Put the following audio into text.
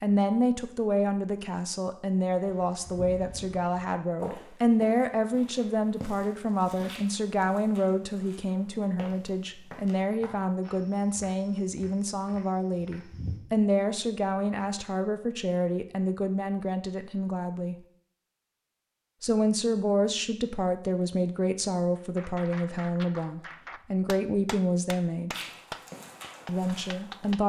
And then they took the way under the castle, and there they lost the way that Sir Galahad rode. And there everych of them departed from other, and Sir Gawain rode till he came to an hermitage, and there he found the good man saying his evensong of Our Lady. And there Sir Gawain asked harbour for charity, and the good man granted it him gladly. So when Sir Bors should depart, there was made great sorrow for the parting of Helen le Blanc, and great weeping was there made. Adventure and thought